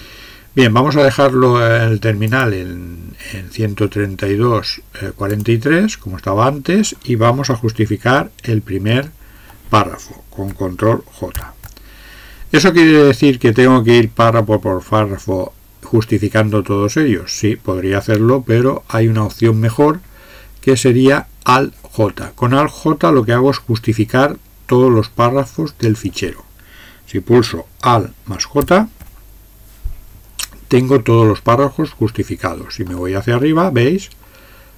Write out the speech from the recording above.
Bien, vamos a dejarlo el terminal en 132.43 como estaba antes y vamos a justificar el primer párrafo con control J. ¿Eso quiere decir que tengo que ir párrafo por párrafo justificando todos ellos? Sí, podría hacerlo, pero hay una opción mejor que sería Alt J. Con Alt J lo que hago es justificar todos los párrafos del fichero. Si pulso Alt más J, tengo todos los párrafos justificados. Si me voy hacia arriba, veis,